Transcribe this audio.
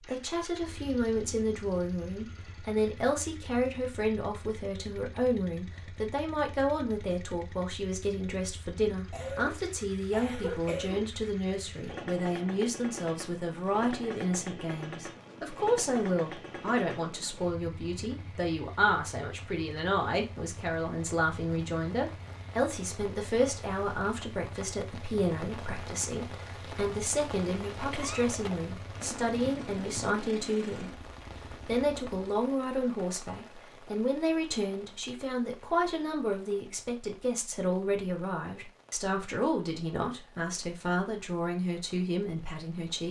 They chatted a few moments in the drawing room, and then Elsie carried her friend off with her to her own room, that they might go on with their talk while she was getting dressed for dinner. After tea, the young people adjourned to the nursery, where they amused themselves with a variety of innocent games. "Of course I will. I don't want to spoil your beauty, though you are so much prettier than I," was Caroline's laughing rejoinder. Elsie spent the first hour after breakfast at the piano, practising, and the second in her papa's dressing room, studying and reciting to him. Then they took a long ride on horseback, and when they returned, she found that quite a number of the expected guests had already arrived. "After all, did he not?" asked her father, drawing her to him and patting her cheek.